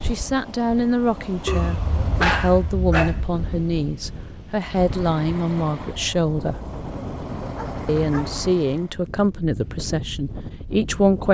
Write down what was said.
She sat down in the rocking chair and held the woman upon her knees, her head lying on Margaret's shoulder, and seeing to accompany the procession, each one